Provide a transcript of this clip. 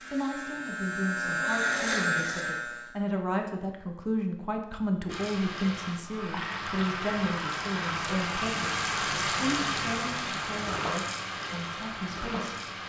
The master had been doing some hard thinking of the subject, and had arrived at that conclusion quite common to all who think sincerely, but is generally to serve his own purpose. When he was present before the house, and saw his face,